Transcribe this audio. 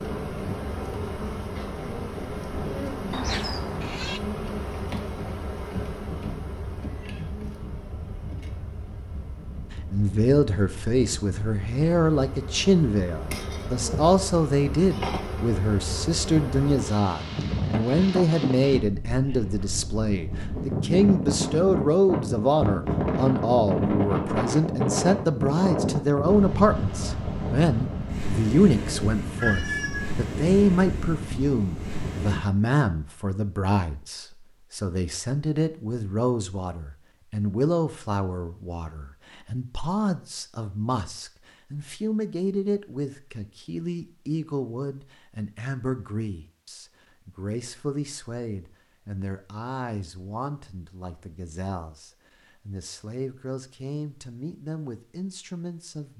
And veiled her face with her hair like a chin veil. Thus also they did with her sister Dunyazad. And when they had made an end of the display, the king bestowed robes of honor on all who were present and sent the brides to their own apartments. Then the eunuchs went forth, that they might perfume the hammam for the brides. So they scented it with rose water and willow flower water and pods of musk, and fumigated it with kakili eaglewood and ambergris, gracefully swayed, and their eyes wantoned like the gazelles. And the slave girls came to meet them with instruments of